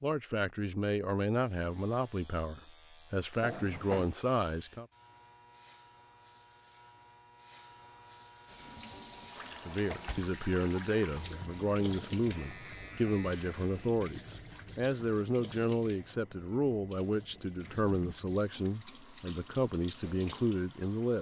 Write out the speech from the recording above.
Large factories may or may not have monopoly power. As factories grow in size, these appear in the data regarding this movement given by different authorities. As there is no generally accepted rule by which to determine the selection of the companies to be included in the list.